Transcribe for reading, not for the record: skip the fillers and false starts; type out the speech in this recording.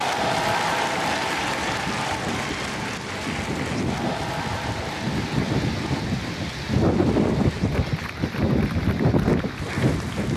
(no speech)